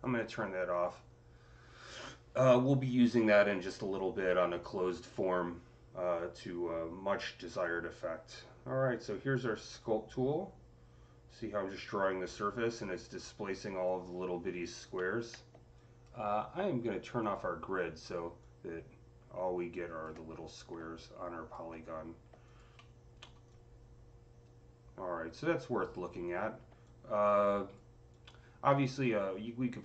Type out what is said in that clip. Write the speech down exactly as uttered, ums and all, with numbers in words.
I'm going to turn that off. Uh, we'll be using that in just a little bit on a closed form uh, to uh, much desired effect. Alright, so here's our sculpt tool. See how I'm just drawing the surface and it's displacing all of the little bitty squares. Uh, I am going to turn off our grid so that all we get are the little squares on our polygon. Alright, so that's worth looking at. Uh, obviously, uh, we could